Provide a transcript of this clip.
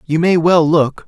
You may well look